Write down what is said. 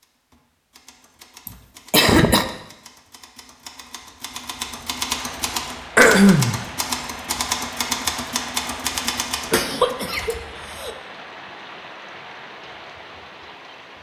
(no speech)